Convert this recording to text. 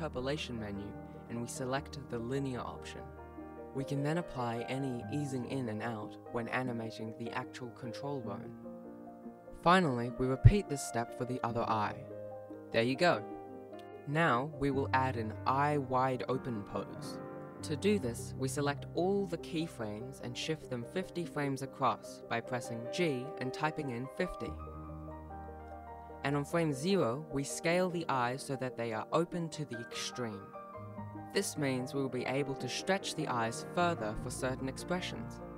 interpolation menu and we select the linear option. We can then apply any easing in and out when animating the actual control bone. Finally, we repeat this step for the other eye. There you go. Now we will add an eye wide open pose. To do this, we select all the keyframes and shift them 50 frames across by pressing G and typing in 50. And on frame 0, we scale the eyes so that they are open to the extreme. This means we will be able to stretch the eyes further for certain expressions,